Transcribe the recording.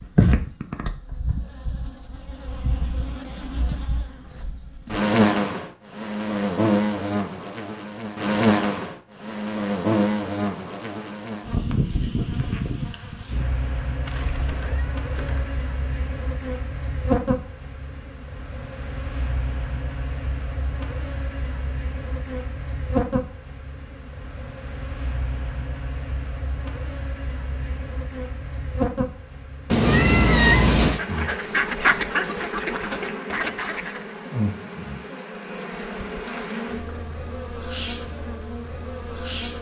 (no speech)